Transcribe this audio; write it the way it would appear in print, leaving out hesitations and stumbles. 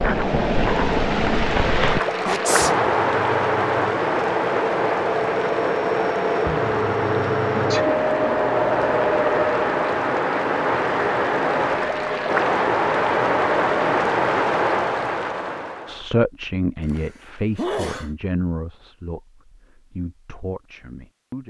Searching and yet faithful and generous look, you torture me.